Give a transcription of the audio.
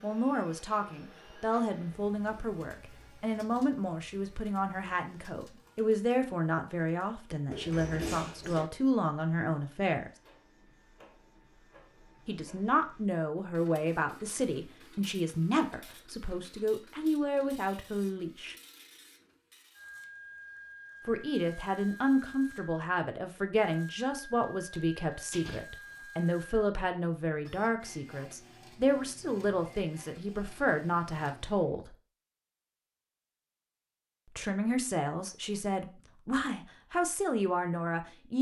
While Nora was talking, Belle had been folding up her work, and in a moment more she was putting on her hat and coat. It was therefore not very often that she let her thoughts dwell too long on her own affairs. He does not know her way about the city, and she is never supposed to go anywhere without her leash. For Edith had an uncomfortable habit of forgetting just what was to be kept secret, and though Philip had no very dark secrets, there were still little things that he preferred not to have told. Trimming her sails, she said, "Why, how silly you are, Nora.